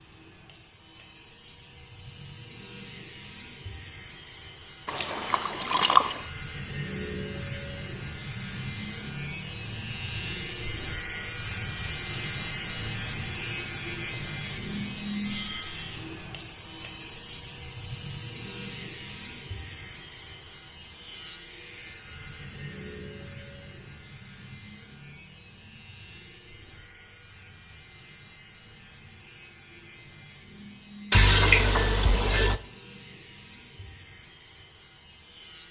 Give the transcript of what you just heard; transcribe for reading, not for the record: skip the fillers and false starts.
(no speech)